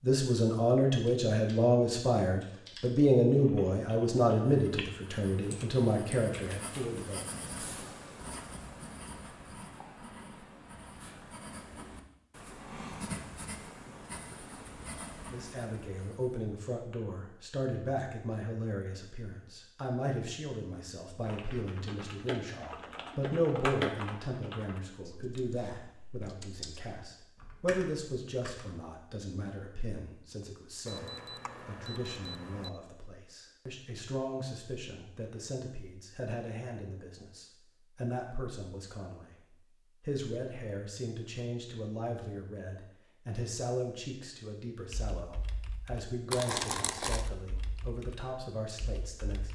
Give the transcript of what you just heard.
This was an honor to which I had long aspired, but being a new boy, I was not admitted to the fraternity until my character had fully developed. Miss Abigail, opening the front door, started back at my hilarious appearance. I might have shielded myself by appealing to Mr. Grimshaw, but no boy in the Temple Grammar School could do that without losing caste. Whether this was just or not doesn't matter a pin, since it was so, a tradition and law of the place. A strong suspicion that the Centipedes had had a hand in the business, and that person was Conway. His red hair seemed to change to a livelier red, and his sallow cheeks to a deeper sallow, as we glanced at him stealthily over the tops of our slates the next